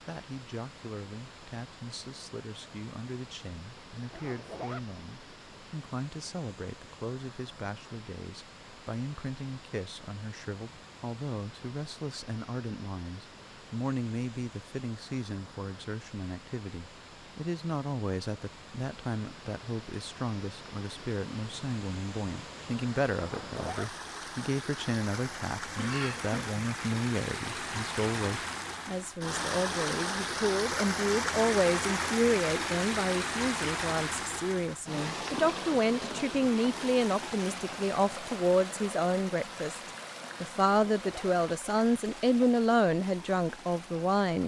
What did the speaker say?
that he jocularly tapped Mrs. Sliderskew under the chin, and appeared, for a moment, inclined to celebrate the close of his bachelor days by imprinting a kiss on her shriveled. Although, to restless and ardent minds, morning may be the fitting season for exertion and activity, it is not always at that time that hope is strongest or the spirit most sanguine and buoyant. Thinking better of it, however, he gave her chin another tap in lieu of that warmer familiarity, and stole away. As for Mr. Orgreave, he could and did always infuriate them by refusing to answer seriously. The doctor went, tripping neatly and optimistically off towards his own breakfast. The father, the 2 elder sons, and Edwin alone had drunk of the wine.